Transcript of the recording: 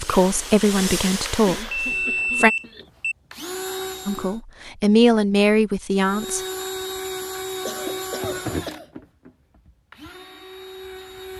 Of course, everyone began to talk. Frank, Uncle, Emile and Mary with the aunts.